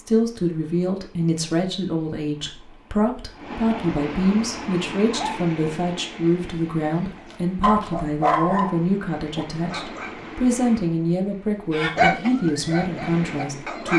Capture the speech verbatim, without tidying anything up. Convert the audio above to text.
still stood revealed in its wretched old age, propped partly by beams which reached from the thatched roof to the ground, and partly by the wall of a new cottage attached, presenting in yellow brickwork a hideous modern contrast to